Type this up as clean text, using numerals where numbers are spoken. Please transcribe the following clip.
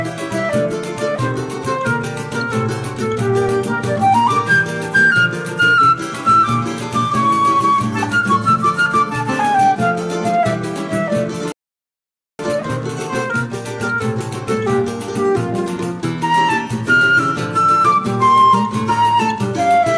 (no speech)